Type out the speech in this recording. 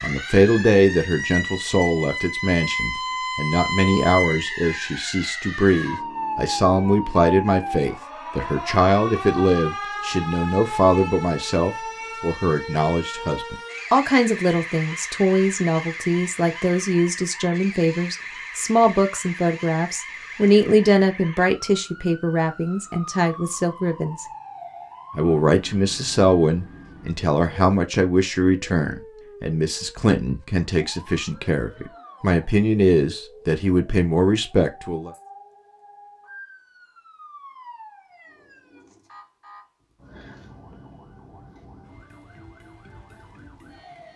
On the fatal day that her gentle soul left its mansion, and not many hours ere she ceased to breathe, I solemnly plighted my faith that her child, if it lived, should know no father but myself or her acknowledged husband. All kinds of little things, toys, novelties, like those used as German favors, small books and photographs, were neatly done up in bright tissue paper wrappings and tied with silk ribbons. I will write to Mrs. Selwyn and tell her how much I wish your return, and Mrs. Clinton can take sufficient care of you. My opinion is that he would pay more respect to a